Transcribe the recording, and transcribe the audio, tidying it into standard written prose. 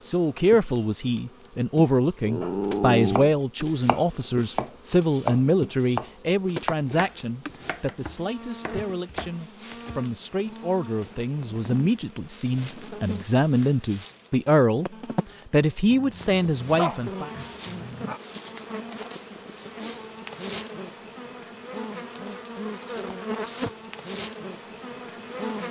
So careful was he in overlooking, by his well-chosen officers, civil and military, every transaction, that the slightest dereliction from the straight order of things was immediately seen and examined into. The Earl, that if he would send his wife and family